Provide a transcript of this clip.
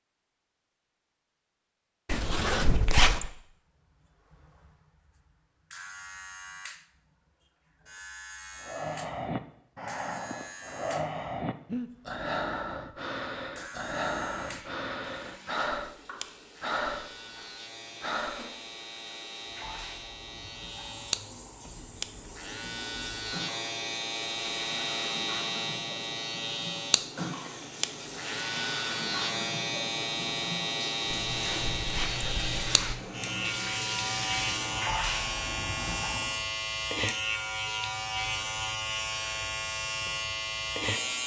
(no speech)